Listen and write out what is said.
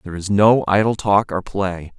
There is no idle talk or play.